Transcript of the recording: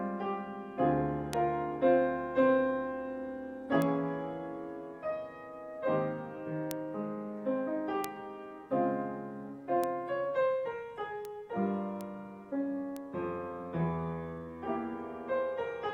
(no speech)